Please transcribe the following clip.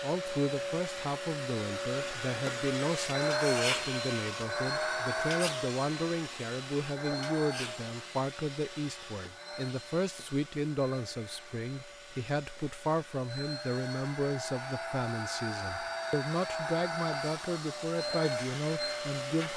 All through the first half of the winter, there had been no sign of a wolf in the neighborhood, the trail of the wandering caribou having lured them far to the eastward. In the first sweet indolence of spring, he had put far from him the remembrance of the famine season. I will not drag my daughter before a tribunal and give